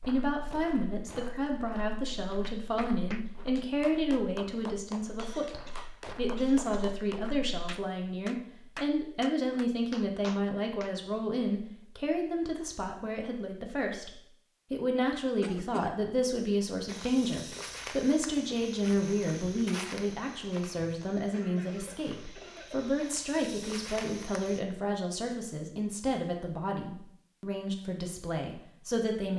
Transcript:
In about 5 minutes, the crab brought out the shell which had fallen in and carried it away to a distance of a foot. It then saw the 3 other shells lying near, and, evidently thinking that they might likewise roll in, carried them to the spot where it had laid the first. It would naturally be thought that this would be a source of danger, but Mr. J. Jenner Weir believes that it actually serves them as a means of escape, for birds strike at these brightly colored and fragile surfaces instead of at the body, arranged for display, so that they may